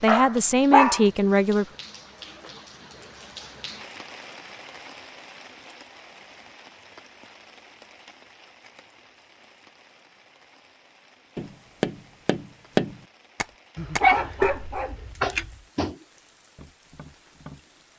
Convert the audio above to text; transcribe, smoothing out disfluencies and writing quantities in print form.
They had the same antique and regular